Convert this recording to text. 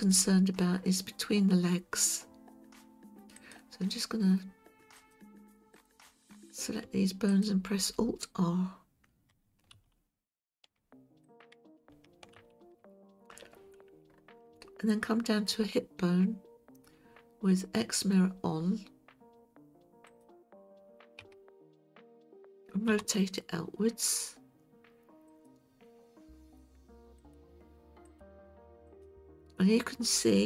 concerned about is between the legs. So I'm just going to select these bones and press Alt-R. And then come down to a hip bone with X mirror on and rotate it outwards. And you can see